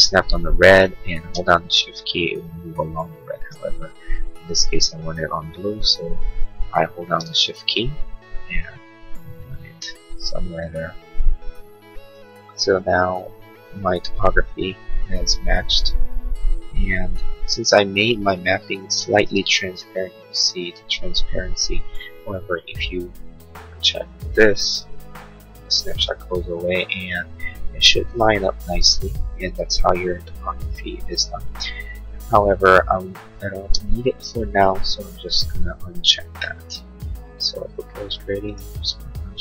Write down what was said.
snapped on the red and hold down the shift key, it will move along the red. However, in this case I want it on blue, so I hold down the shift key and put it somewhere there. So now my topography has matched, and since I made my mapping slightly transparent, you see the transparency. However, if you check this, the snapshot goes away and it should line up nicely, and that's how your topography is done. However, I don't need it for now, so I'm just gonna uncheck that. So proposed grading, I'm just gonna